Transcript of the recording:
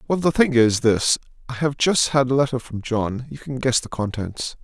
Well, the thing is this. I have just had a letter from John. You can guess the contents.